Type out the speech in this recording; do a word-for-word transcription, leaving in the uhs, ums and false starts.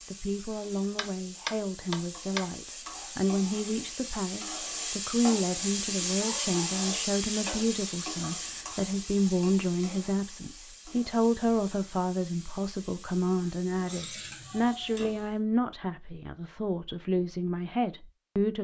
The people along the way hailed him with delight, and when he reached the palace, the queen led him to the royal chamber and showed him a beautiful son that had been born during his absence. He told her of her father's impossible command, and added, "Naturally I am not happy at the thought of losing my head, due to